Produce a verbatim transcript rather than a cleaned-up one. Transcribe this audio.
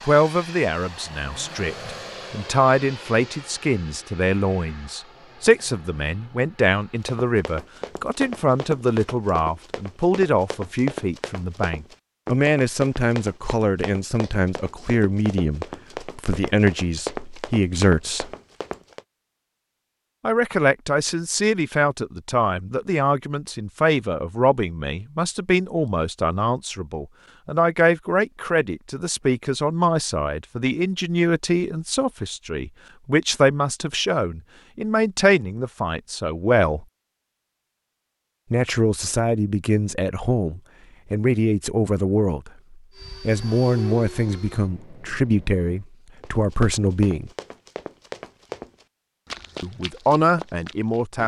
Twelve of the Arabs now stripped and tied inflated skins to their loins. Six of the men went down into the river, got in front of the little raft and pulled it off a few feet from the bank. A man is sometimes a colored and sometimes a clear medium for the energies he exerts. I recollect I sincerely felt at the time that the arguments in favour of robbing me must have been almost unanswerable, and I gave great credit to the speakers on my side for the ingenuity and sophistry which they must have shown in maintaining the fight so well. Natural society begins at home and radiates over the world, as more and more things become tributary to our personal being. With honour and immortality.